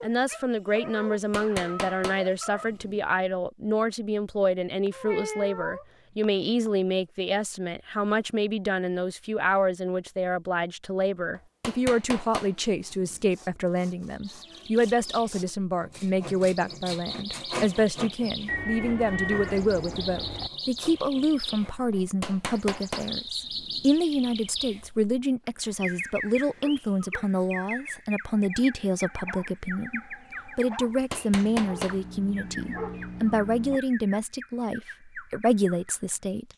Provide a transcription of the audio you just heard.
and thus from the great numbers among them that are neither suffered to be idle, nor to be employed in any fruitless labor, you may easily make the estimate how much may be done in those few hours in which they are obliged to labor. If you are too hotly chased to escape after landing them, you had best also disembark and make your way back by land, as best you can, leaving them to do what they will with the boat. They keep aloof from parties and from public affairs. In the United States, religion exercises but little influence upon the laws and upon the details of public opinion, but it directs the manners of the community, and by regulating domestic life, it regulates the state.